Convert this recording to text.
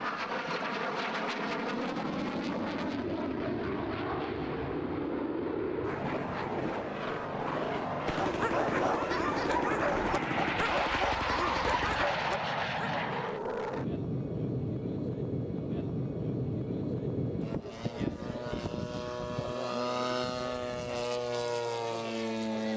(no speech)